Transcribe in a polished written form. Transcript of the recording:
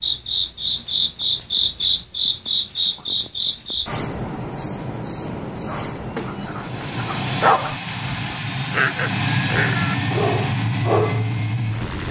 (no speech)